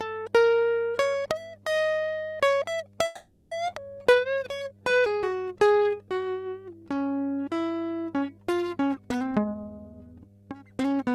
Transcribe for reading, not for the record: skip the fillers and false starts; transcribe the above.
(no speech)